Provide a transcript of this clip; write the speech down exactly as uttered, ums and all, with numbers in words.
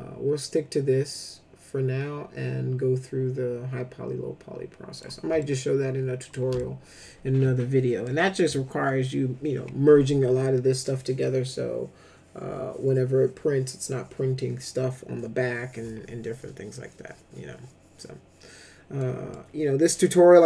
Uh, we'll stick to this for now and go through the high poly, low poly process. I might just show that in a tutorial in another video. And that just requires you, you know, merging a lot of this stuff together. So uh, whenever it prints, it's not printing stuff on the back and, and different things like that, you know. So, uh, you know, this tutorial